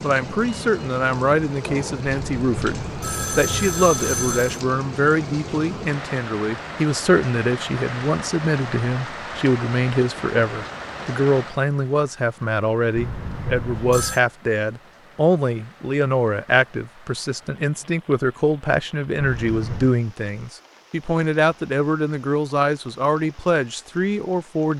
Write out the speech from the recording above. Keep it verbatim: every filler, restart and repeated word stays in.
but I'm pretty certain that I'm right in the case of Nancy Rufford, that she had loved Edward Ashburnham very deeply and tenderly. He was certain that if she had once submitted to him, she would remain his forever. The girl plainly was half mad already. Edward was half dead. Only Leonora, active, persistent instinct with her cold passion of energy, was doing things. She pointed out that Edward in the girl's eyes was already pledged three or four